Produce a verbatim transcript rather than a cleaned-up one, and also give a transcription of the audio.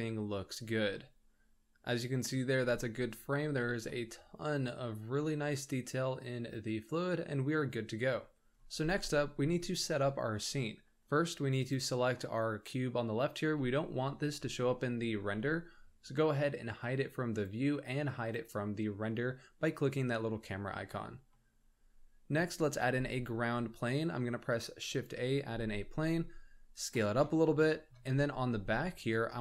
looks good. As you can see there, that's a good frame. There is a ton of really nice detail in the fluid, and we are good to go. So next up, we need to set up our scene. First, we need to select our cube on the left here. We don't want this to show up in the render, so go ahead and hide it from the view and hide it from the render by clicking that little camera icon. Next, let's add in a ground plane. I'm going to press Shift A, add in a plane, scale it up a little bit, and then on the back here, I